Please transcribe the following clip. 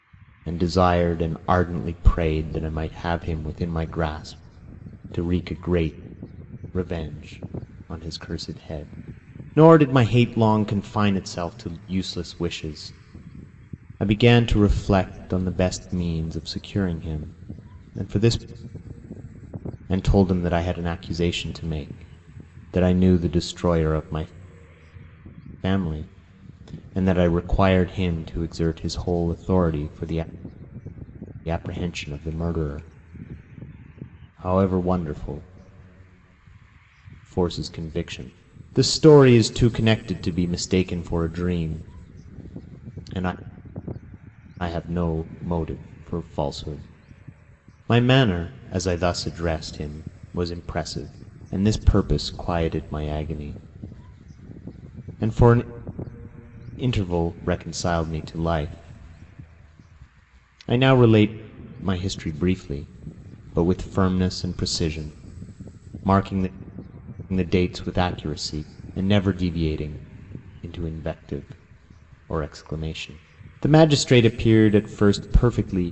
and desired and ardently prayed that I might have him within my grasp to wreak a great revenge on his cursed head. Nor did my hate long confine itself to useless wishes. I began to reflect on the best means of securing him, and told him that I had an accusation to make, that I knew the destroyer of my family, and that I required him to exert his whole authority for the apprehension of the murderer. However wonderful, forces conviction. The story is too connected to be mistaken for a dream, and I have no motive for falsehood. My manner, as I thus addressed him, was impressive, and this purpose quieted my agony, and for an interval reconciled me to life. I now relate my history briefly, but with firmness and precision, marking the dates with accuracy, and never deviating into invective or exclamation. The magistrate appeared at first perfectly